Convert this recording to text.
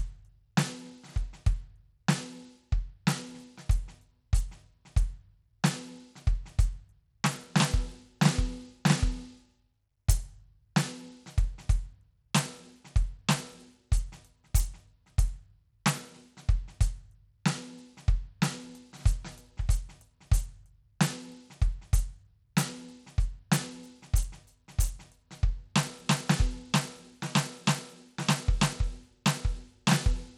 (no speech)